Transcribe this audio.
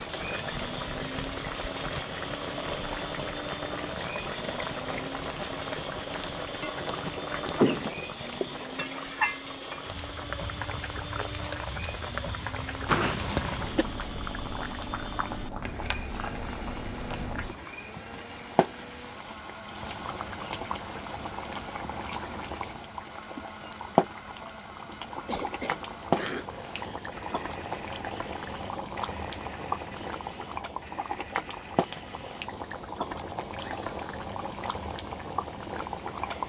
(no speech)